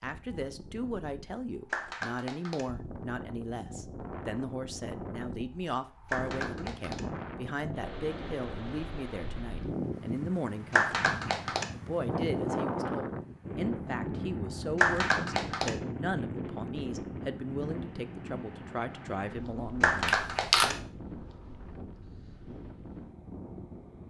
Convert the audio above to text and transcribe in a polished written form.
After this, do what I tell you, not any more, not any less." Then the horse said, "Now lead me off, far away from the camp, behind that big hill, and leave me there tonight, and in the morning come for me." The boy did as he was told. In fact, he was so worthless that none of the Pawnees had been willing to take the trouble to try to drive him along with them.